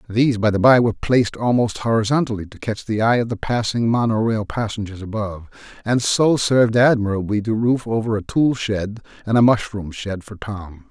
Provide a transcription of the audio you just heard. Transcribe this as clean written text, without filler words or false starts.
These, by the by, were placed almost horizontally to catch the eye of the passing monorail passengers above, and so served admirably to roof over a tool shed and a mushroom shed for Tom.